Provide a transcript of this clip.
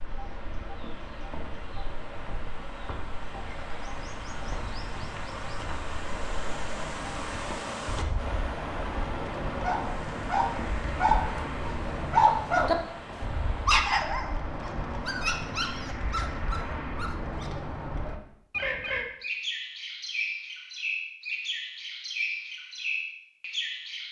(no speech)